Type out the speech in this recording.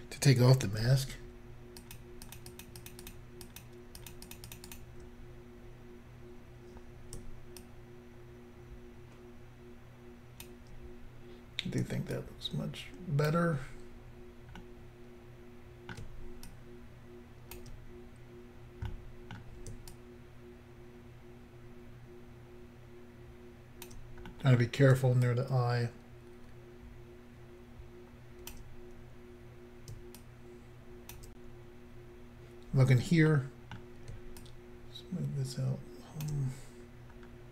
to take off the mask. I do think that looks much better. Gotta be careful near the eye. Looking here. Let's move this out.